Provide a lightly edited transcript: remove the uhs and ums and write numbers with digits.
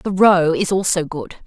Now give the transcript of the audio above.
The roe is also good.